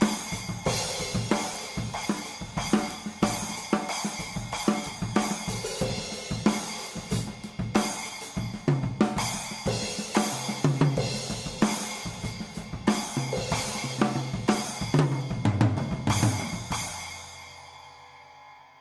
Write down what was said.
(no speech)